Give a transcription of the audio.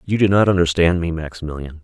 You do not understand me, Maximilian.